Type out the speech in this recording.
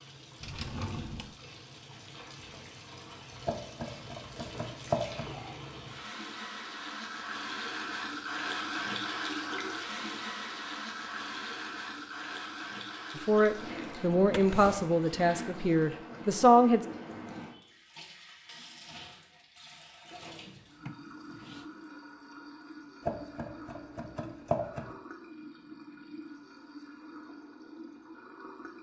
For it, the more impossible the task appeared. The song had